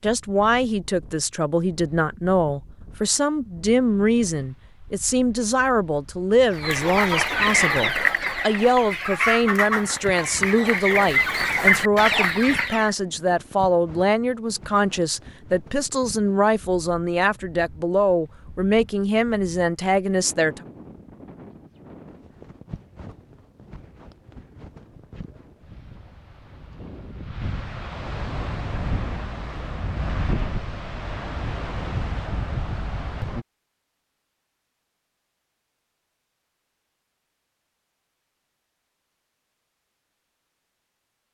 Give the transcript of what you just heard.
Just why he took this trouble he did not know. For some dim reason, it seemed desirable to live as long as possible. A yell of profane remonstrance saluted the light, and throughout the brief passage that followed, Lanyard was conscious that pistols and rifles on the afterdeck below were making him and his antagonist their target.